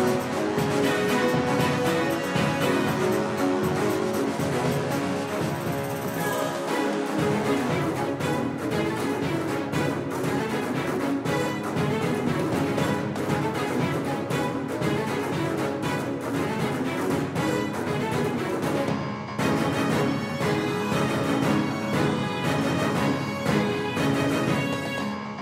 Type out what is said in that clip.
(no speech)